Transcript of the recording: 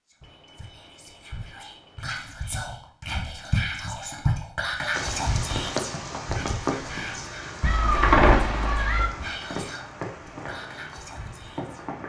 (no speech)